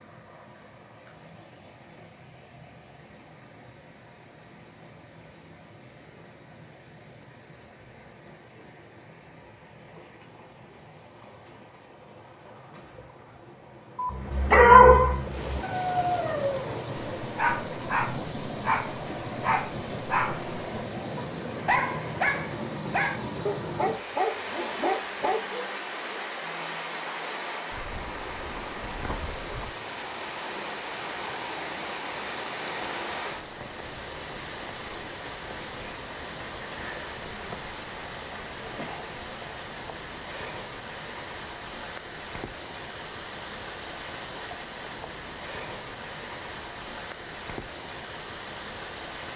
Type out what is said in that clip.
(no speech)